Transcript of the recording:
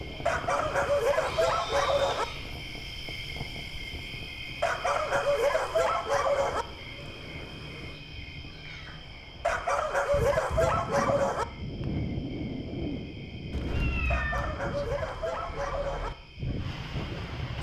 (no speech)